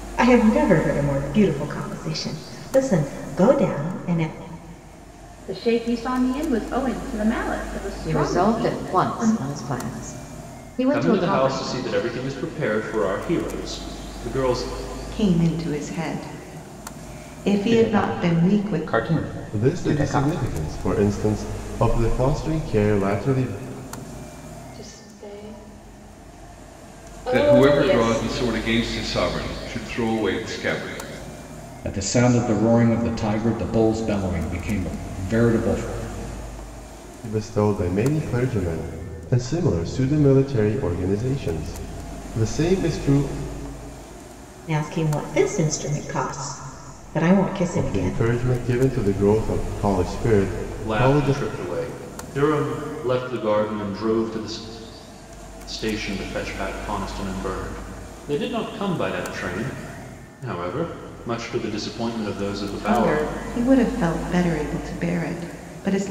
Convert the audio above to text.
I have never heard a more beautiful composition. Listen, go down and it... The shape he saw me in was owing to the malice of a strong... He resolved at once on his plans. He went to the house to see that everything is prepared for our heroes. The girls came into his head. If he had not been weak with cartoon. This is the significance, for instance, of the fostering care laterally. Just stay. That whoever draws the sword against his sovereign should throw away the scabbard. At the sound of the roaring of the tiger, the bull's bellowing became a veritable... bestowed by many clergymen and similar pseudo-military organizations. The same is true... Asking what this instrument costs, but I won't kiss him again. The encouragement given to the growth of college spirit... Laughed tripped away. Durham left the garden and drove to the station to fetch back Coniston and Byrne. They did not come by that train, however, much to the disappointment of those at the Bower. He would have felt better able to bear it, but his